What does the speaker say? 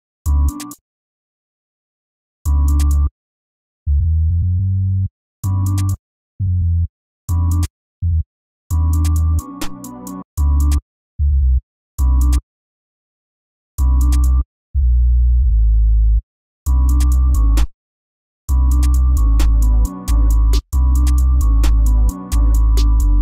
(no speech)